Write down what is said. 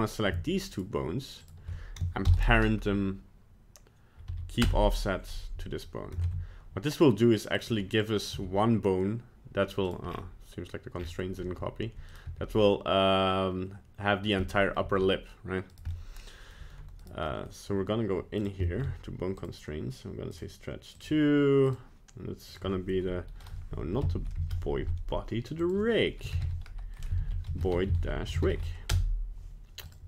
I'm going to select these 2 bones and parent them, keep offset to this bone. What this will do is actually give us 1 bone that will, seems like the constraints didn't copy, that will have the entire upper lip, right? So we're gonna go in here to bone constraints. I'm gonna say stretch 2, and it's gonna be the, no, not the boy body, to the rig, boy-rig.